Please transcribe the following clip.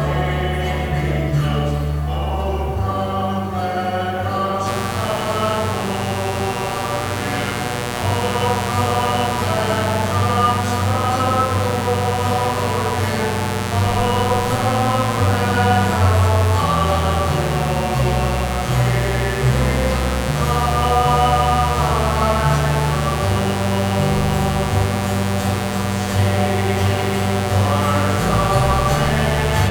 (no speech)